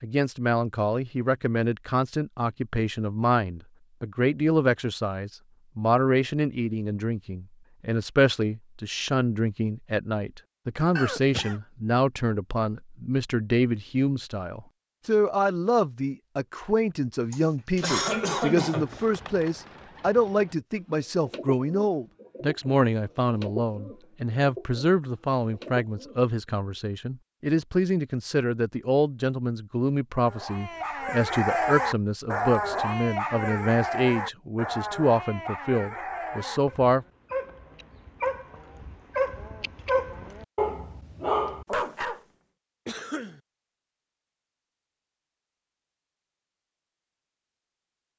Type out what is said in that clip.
Against melancholy, he recommended constant occupation of mind, a great deal of exercise, moderation in eating and drinking, and especially to shun drinking at night. The conversation now turned upon Mr. David Hume's style. Sir, I love the acquaintance of young people because, in the first place, I don't like to think myself growing old. Next morning I found him alone, and have preserved the following fragments of his conversation. It is pleasing to consider that the old gentleman's gloomy prophecy as to the irksomeness of books to men of an advanced age, which is too often fulfilled, was so far